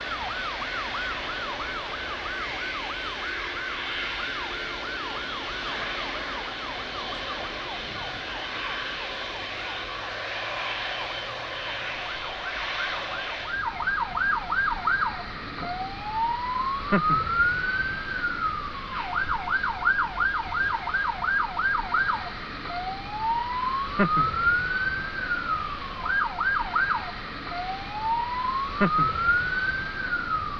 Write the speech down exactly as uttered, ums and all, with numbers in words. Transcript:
Hmm.